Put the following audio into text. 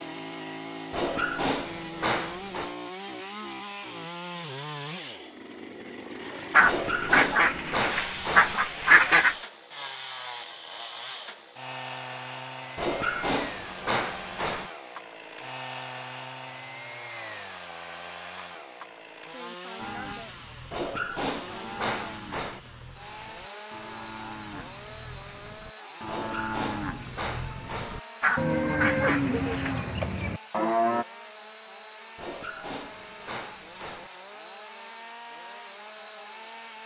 (no speech)